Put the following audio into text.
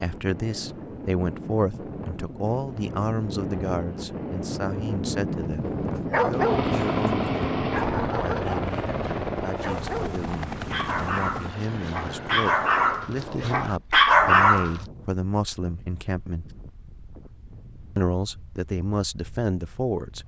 After this they went forth and took all the arms of the guards, and Sahim said to them, "Go to your own camp, but they neither took Ajib's pavilion and wrapping him in his cloak, lifted him up and made for the Moslem encampment. Generals that they must defend the fords.